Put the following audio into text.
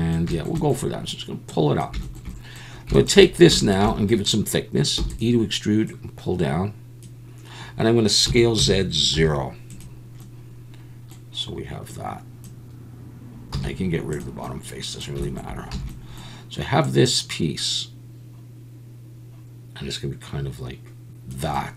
And yeah, we'll go for that. I'm just going to pull it up. I'm going to take this now and give it some thickness. E to extrude, pull down. And I'm going to scale Z 0. So we have that. I can get rid of the bottom face, doesn't really matter. So I have this piece. And it's going to be kind of like that.